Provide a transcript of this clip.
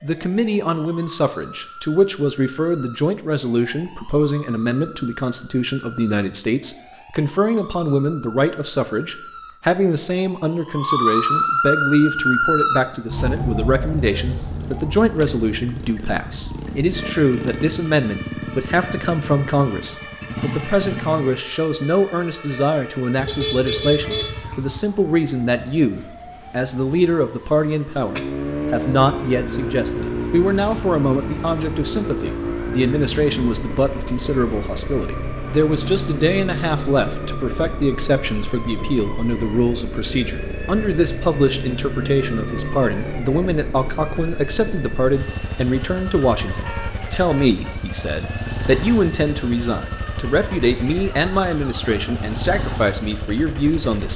The Committee on Women's Suffrage, to which was referred the joint resolution proposing an amendment to the Constitution of the United States, conferring upon women the right of suffrage, having the same under consideration, beg leave to report it back to the Senate with the recommendation that the joint resolution do pass. It is true that this amendment would have to come from Congress, but the present Congress shows no earnest desire to enact this legislation for the simple reason that you, as the leader of the party in power, have not yet suggested it. We were now for a moment the object of sympathy. The administration was the butt of considerable hostility. There was just a day and a half left to perfect the exceptions for the appeal under the rules of procedure. Under this published interpretation of his pardon, the women at Occoquan accepted the pardon and returned to Washington. "Tell me," he said, "that you intend to resign, to repudiate me and my administration, and sacrifice me for your views on this